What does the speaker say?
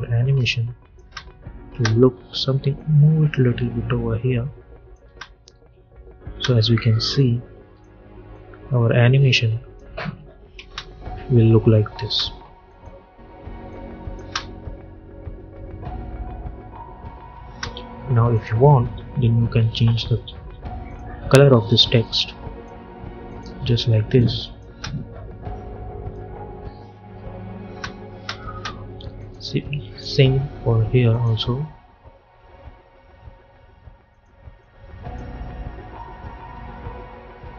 animation to look something, move it a little bit over here. So as we can see, our animation will look like this. Now if you want, then you can change the color of this text just like this. See, same for here also.